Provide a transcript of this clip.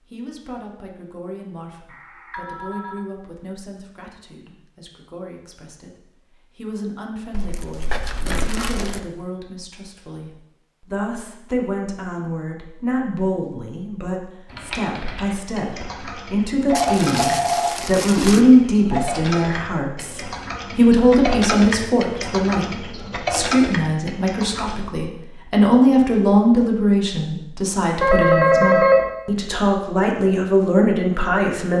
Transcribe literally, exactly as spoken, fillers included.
He was brought up by Gregorian Morpha, but the boy grew up with no sense of gratitude, as Grigori expressed it. He was an unfriendly boy, and seemed to look at the world mistrustfully. Thus they went onward, not boldly, but step by step, into the things that were rooting deepest in their hearts. He would hold a piece on his fork to the light, scrutinize it microscopically, and only after long deliberation decide to put it in his mouth. To talk lightly of a learned and pious